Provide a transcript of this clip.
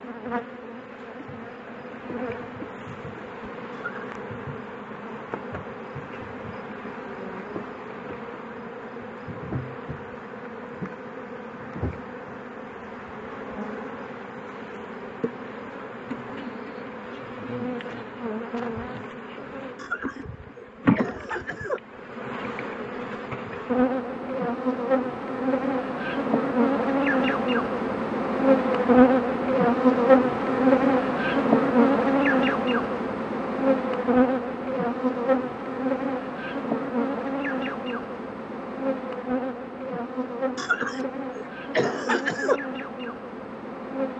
(no speech)